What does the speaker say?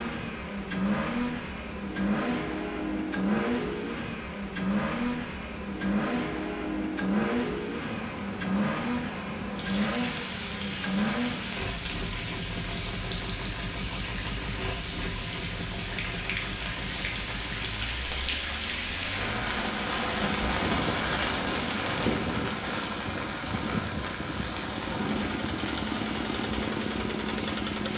(no speech)